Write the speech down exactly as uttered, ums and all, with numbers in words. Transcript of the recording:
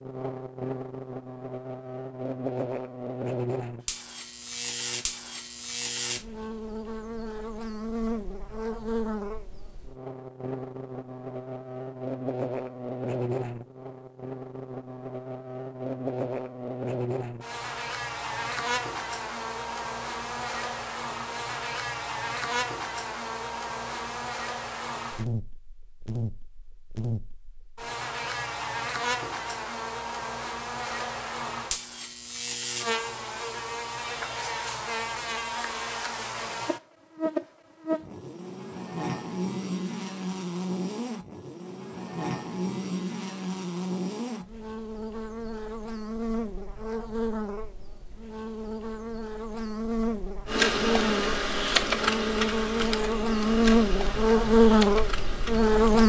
(no speech)